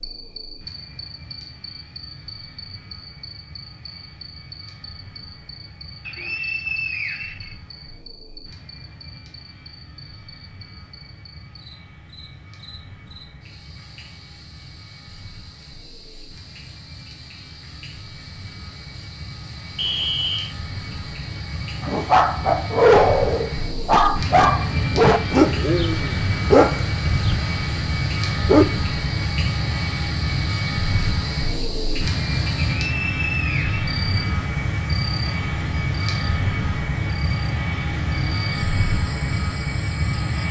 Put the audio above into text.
(no speech)